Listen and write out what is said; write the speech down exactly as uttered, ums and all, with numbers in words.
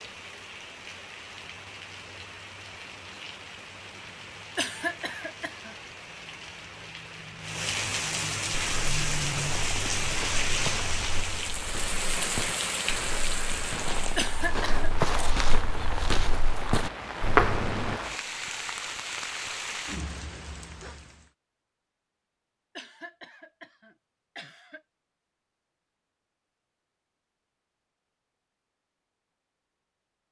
(no speech)